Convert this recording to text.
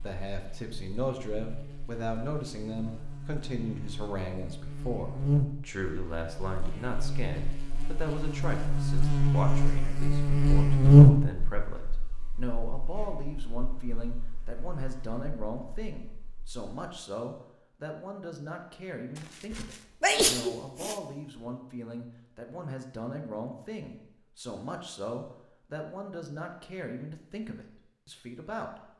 The half-tipsy Nozdrev, without noticing them, continued his harangue as before. True, the last line did not scan, but that was a trifle since the quatrain, at least conformed, then prevalent. No, a ball leaves one feeling that one has done a wrong thing, so much so that one does not care even to think of it. No, a ball leaves one feeling that one has done a wrong thing, so much so that one does not care even to think of it. His feet about.